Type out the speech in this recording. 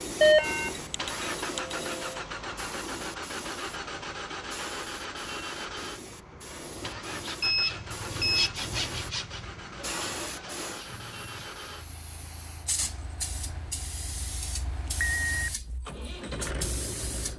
(no speech)